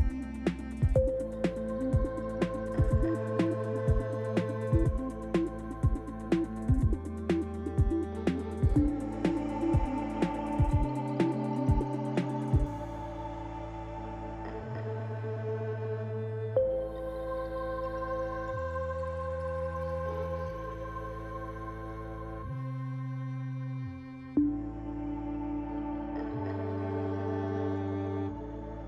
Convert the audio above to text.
(no speech)